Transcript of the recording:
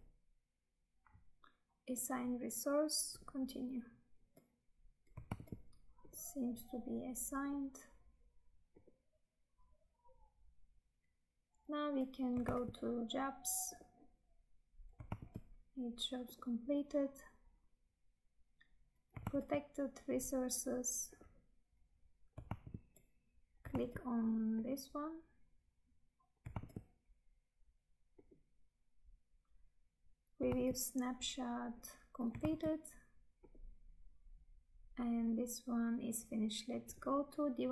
Assign resource, continue. Seems to be assigned. Now we can go to jobs. It shows completed. Protected resources. Click on this one. Review snapshot completed. And this one is finished. Let's go to